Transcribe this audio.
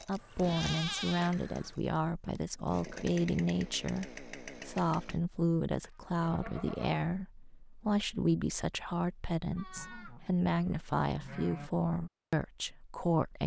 upborne and surrounded as we are by this all-creating nature, soft and fluid as a cloud or the air, why should we be such hard pedants and magnify a few forms, church, court,